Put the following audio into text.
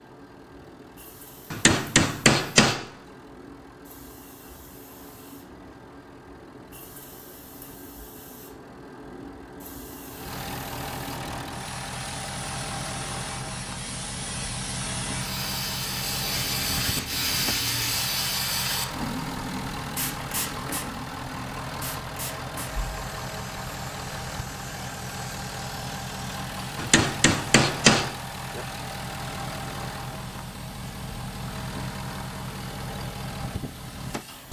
(no speech)